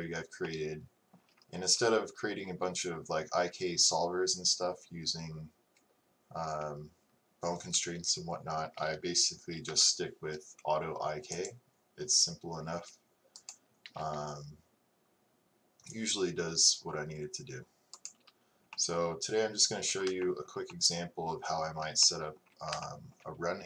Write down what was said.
I've created. And instead of creating a bunch of like IK solvers and stuff using bone constraints and whatnot, I basically just stick with auto IK. It's simple enough. Usually does what I need it to do. So today I'm just going to show you a quick example of how I might set up a run